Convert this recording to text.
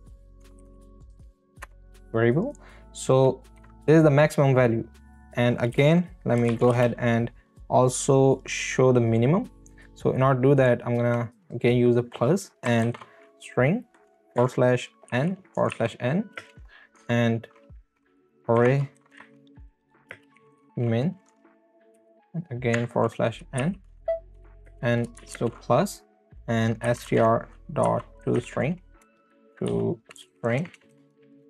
variable. So this is the maximum value, and again let me go ahead and also show the minimum. So in order to do that, I'm gonna again use the plus and string /n and array min, and again /n, and so plus and str dot to string